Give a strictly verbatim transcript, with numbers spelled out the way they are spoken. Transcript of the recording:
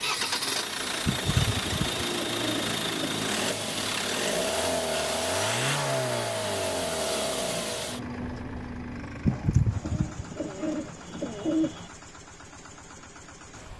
(no speech)